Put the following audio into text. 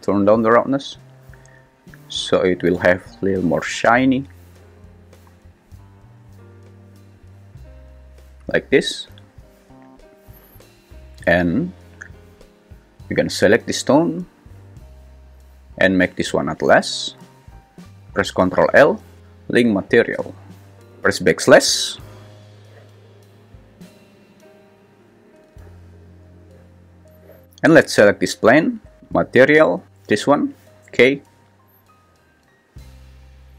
turn down the roughness so it will have a little more shiny, like this. And you can select the stone and make this one at less. Press Ctrl L, link material, press backslash, and let's select this plane, material, this one, K,